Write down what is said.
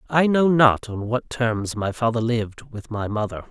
I know not on what terms my father lived with my mother.